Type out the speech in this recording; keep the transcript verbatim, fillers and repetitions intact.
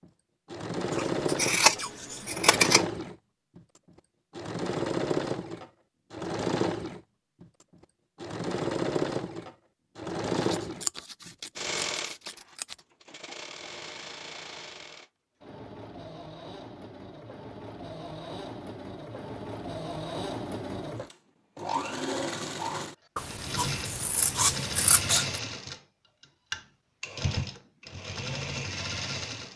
(no speech)